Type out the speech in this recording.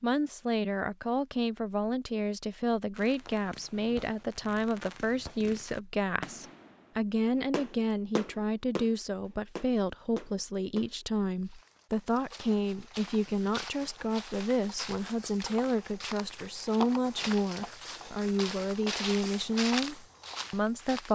Months later a call came for volunteers to fill the great gaps made at the time of the first use of gas. Again and again he tried to do so, but failed hopelessly each time. The thought came, if you cannot trust God for this, when Hudson Taylor could trust for so much more, are you worthy to be a missionary? Months that